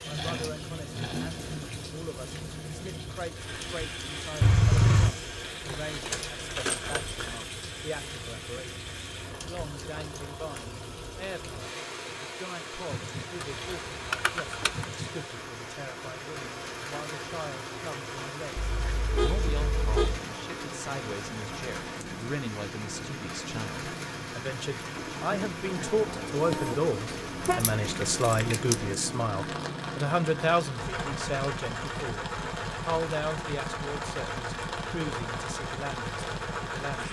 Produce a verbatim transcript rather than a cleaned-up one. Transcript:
my brother and honestly, and all of us, just live crate for crate inside the range of theatrical apparatus, long dangling vines, airplanes, giant pods and vivid orchids just stupid for the terrified woman, while the child comes from his legs. Mobion paused and shifted sideways in his chair, grinning like a mischievous child. I ventured, I have been taught to open doors. I managed a sly, lugubrious smile. At a hundred thousand feet we sailed gently forward, hull down to the asteroid surface, cruising to seek landings.